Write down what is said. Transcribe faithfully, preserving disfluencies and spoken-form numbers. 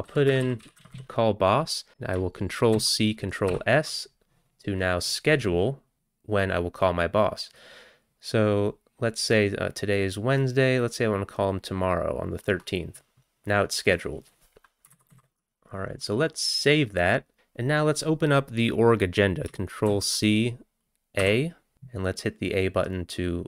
put in call boss. I will control C, control S to now schedule when I will call my boss. So let's say uh, today is Wednesday. Let's say I want to call him tomorrow on the thirteenth. Now it's scheduled. All right, so let's save that. And now let's open up the org agenda. Control C, A, and let's hit the A button to